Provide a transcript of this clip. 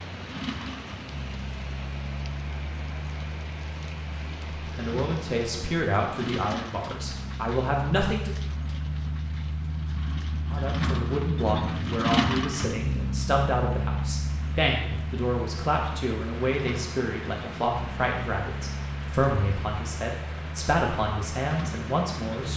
And the woman's face peered out through the iron bars. "I will have nothing to..." He got up from the wooden block whereon he was sitting and stumped out of the house. Bang! The door was clapped to, and away they scurried like a flock of frightened rabbits, firmly upon his head, spat upon his hands, and once more